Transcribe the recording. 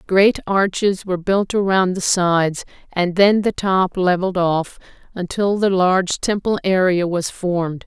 Great arches were built around the sides, and then the top leveled off until the large temple area was formed.